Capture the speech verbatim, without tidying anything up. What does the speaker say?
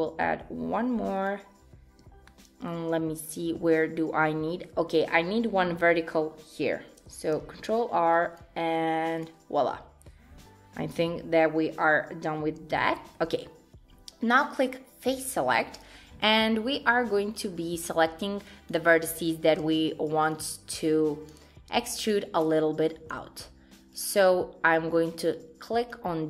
We'll add one more. Um, let me see, where do I need? Okay, I need one vertical here. So Control R and voila. I think that we are done with that. Okay, now click Face Select, and we are going to be selecting the vertices that we want to extrude a little bit out. So I'm going to click on